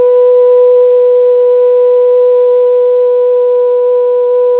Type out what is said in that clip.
(no speech)